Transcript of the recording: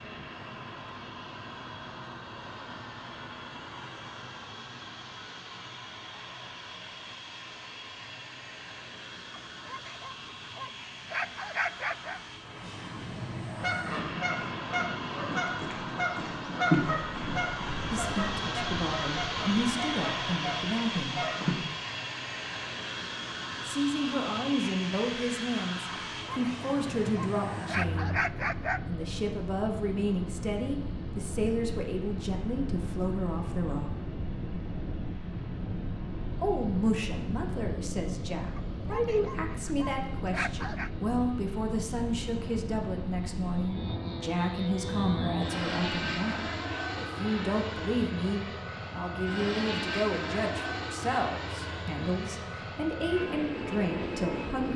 His feet touched the bottom, and he stood up and looked about him. Seizing her arms in both his hands, he forced her to drop the chain. And the ship above remaining steady, the sailors were able gently to float her off the rock. "Oh, Musha, mother," says Jack, "why do you ask me that question?" Well, before the sun shook his doublet next morning, Jack and his comrades were up and back. "If you don't believe me, I'll give you leave to go and judge for yourselves, Handles, and ate and drank till hunger